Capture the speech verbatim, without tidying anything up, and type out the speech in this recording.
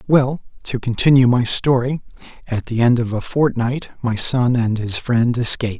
Well, to continue my story, at the end of a fortnight, my son and his friend escaped.